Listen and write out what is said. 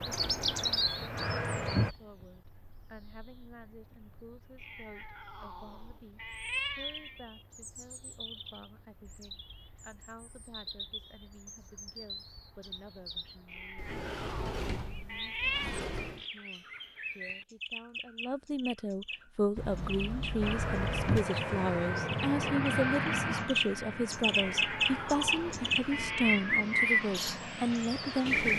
forward, and having landed and pulled his boat upon the beach, hurried back to tell the old farmer everything, and how the badger, his enemy, had been killed, but another Russian more. Here he found a lovely meadow full of green trees and exquisite flowers. As he was a little suspicious of his brothers, he fastened a heavy stone onto the rope and led them to